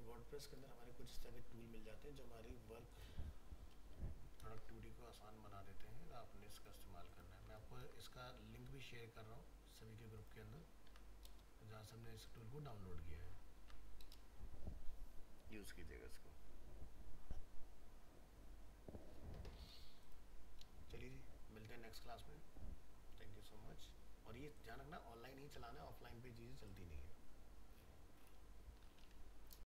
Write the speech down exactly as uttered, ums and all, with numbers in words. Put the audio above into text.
WordPress के अंदर हमारे कुछ इस तरह के टूल मिल जाते हैं जो हमारी वर्क प्रोडक्टिविटी को आसान बना देते हैं। आपने इसका इस्तेमाल करना है। मैं आपको इसका लिंक भी शेयर कर रहा हूँ सभी के ग्रुप के अंदर, जहाँ से हमने इस टूल को डाउनलोड किया है। यूज़ कीजिएगा इसको। चलिए जी, मिलते हैं नेक्स्ट क्लास में। Thank you so much. और ये ध्यान रखना, ऑनलाइन ही चलाना है, ऑफलाइन पे चीज़ें चलती नहीं है।